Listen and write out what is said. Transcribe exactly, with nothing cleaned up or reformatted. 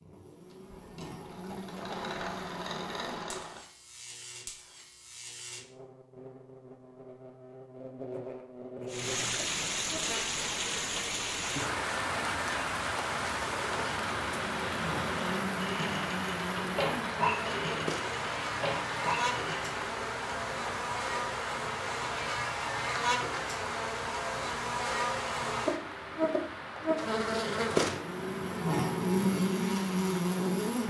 (no speech)